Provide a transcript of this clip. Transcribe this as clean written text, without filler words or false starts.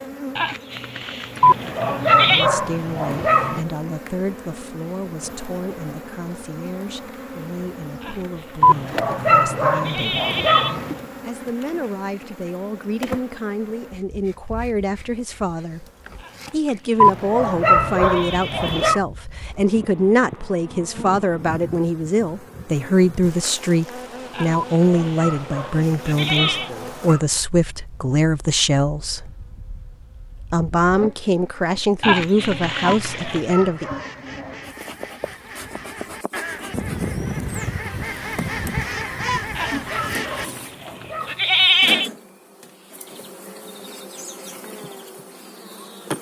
stairway, and on the third the floor was torn and the concierge lay in a pool of blood across the landing. As the men arrived, they all greeted him kindly and inquired after his father. He had given up all hope of finding it out for himself, and he could not plague his father about it when he was ill. They hurried through the street, now only lighted by burning buildings or the swift glare of the shells. A bomb came crashing through the roof of a house at the end of the...